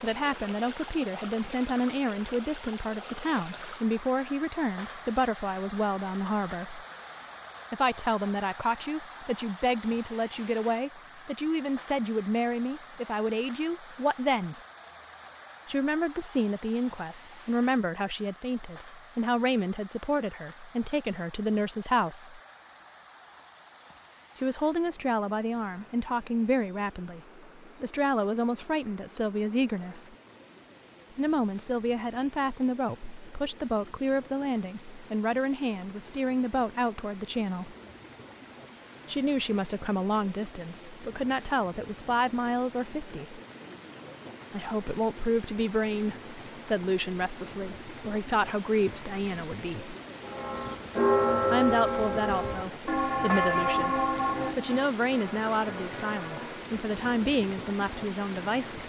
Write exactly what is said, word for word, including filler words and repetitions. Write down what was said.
It had happened that Uncle Peter had been sent on an errand to a distant part of the town, and before he returned, the Butterfly was well down the harbor. "If I tell them that I caught you, that you begged me to let you get away, that you even said you would marry me, if I would aid you, what then?" She remembered the scene at the inquest, and remembered how she had fainted, and how Raymond had supported her and taken her to the nurse's house. She was holding Estrella by the arm and talking very rapidly. Estrella was almost frightened at Sylvia's eagerness. In a moment Sylvia had unfastened the rope, pushed the boat clear of the landing, and rudder in hand was steering the boat out toward the channel. She knew she must have come a long distance, but could not tell if it was five miles or fifty. "I hope it won't prove to be Vrain," said Lucian restlessly, for he thought how grieved Diana would be. "I am doubtful of that also," admitted Lucian. "But you know Vrain is now out of the asylum, and for the time being has been left to his own devices.